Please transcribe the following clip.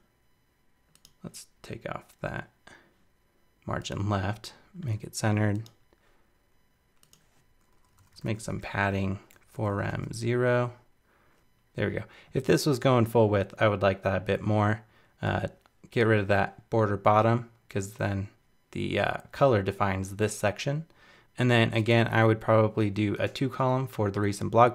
Let's take off that margin left, make it centered. Let's make some padding for rem 0. There we go. If this was going full width, I would like that a bit more. Get rid of that border bottom, because then the color defines this section. And then again, I would probably do a 2 column for the recent blog